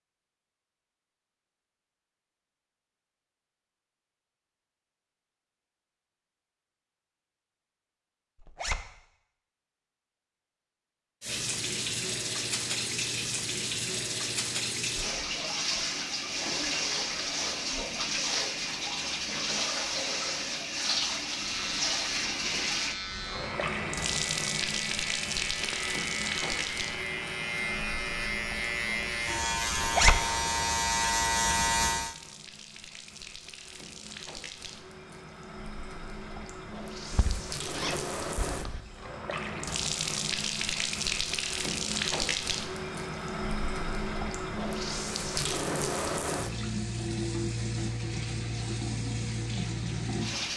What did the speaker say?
(no speech)